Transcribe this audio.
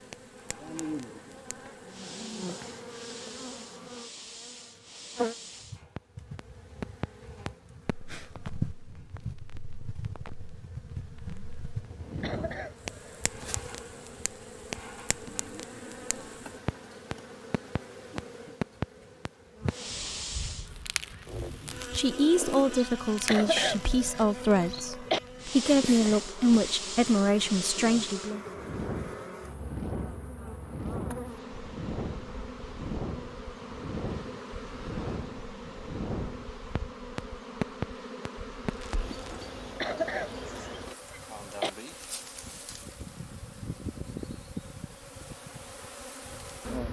She eased all difficulties, she pieced all threads. He gave me a look in which admiration was strangely blurred.